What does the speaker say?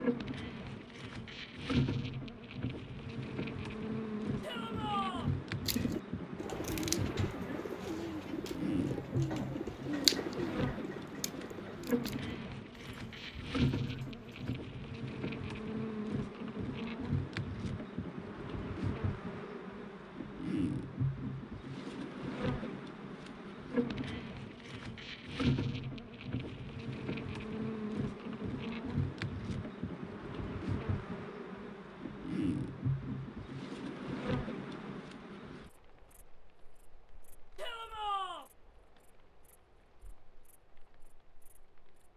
(no speech)